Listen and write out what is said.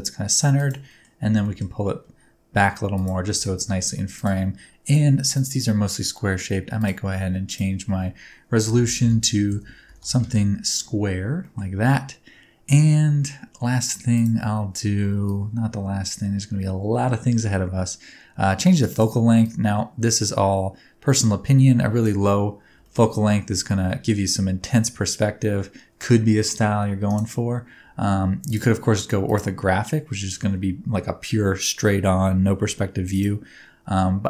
it's kind of centered, and then we can pull it back a little more just so it's nicely in frame. And since these are mostly square shaped, I might go ahead and change my resolution to something square like that. And last thing I'll do, not the last thing, there's going to be a lot of things ahead of us. Change the focal length. Now, this is all personal opinion. A really low focal length is going to give you some intense perspective. Could be a style you're going for. You could, of course, go orthographic, which is going to be like a pure straight on, no perspective view. But